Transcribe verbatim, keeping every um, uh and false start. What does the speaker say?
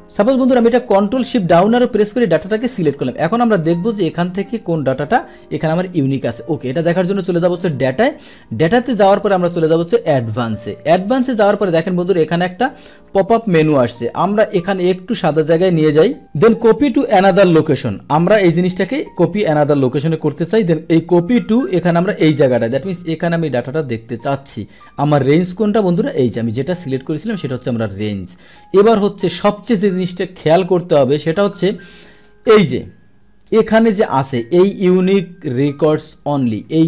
Suppose বন্ধুরা আমি এটা কন্ট্রোল শিফট ডাউন আরো প্রেস করে ডাটাটাকে সিলেক্ট করলাম। এখন আমরা দেখব যে এখান থেকে কোন ডাটাটা এখানে আমার ইউনিক আছে। ওকে, এটা দেখার জন্য চলে যাব হচ্ছে ডেটায়। ডেটাতে যাওয়ার পরে আমরা চলে যাব হচ্ছে অ্যাডভান্সে। অ্যাডভান্সে যাওয়ার পরে দেখেন বন্ধুরা এখানে একটা পপ আপ মেনু আসছে। আমরা এখানে একটু সাদা জায়গায় নিয়ে যাই, দেন কপি টু অ্যানাদার লোকেশন। আমরা এই জিনিসটাকে কপি অ্যানাদার লোকেশনে করতে চাই। দেন এই কপি টু এখানে আমরা এই জায়গাটা, দ্যাট মিনস এখানে আমি ডাটাটা দেখতে চাচ্ছি। আমার রেঞ্জ কোনটা বন্ধুরা? এই যে আমি যেটা সিলেক্ট করেছিলাম সেটা হচ্ছে আমরা রেঞ্জ। এবার হচ্ছে সবচেয়ে যে জিনিসটা খেয়াল করতে হবে সেটা হচ্ছে এই যে এখানে যে আছে এই ইউনিক রেকর্ডস অনলি, এই